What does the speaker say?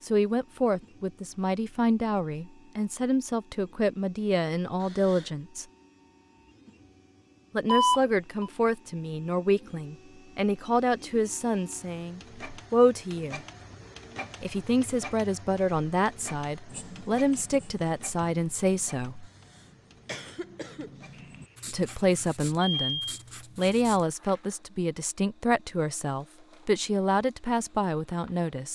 So he went forth with this mighty fine dowry, and set himself to equip Medea in all diligence. Let no sluggard come forth to me, nor weakling. And he called out to his sons, saying, Woe to you! If he thinks his bread is buttered on that side, let him stick to that side and say so. Took place up in London. Lady Alice felt this to be a distinct threat to herself, but she allowed it to pass by without notice.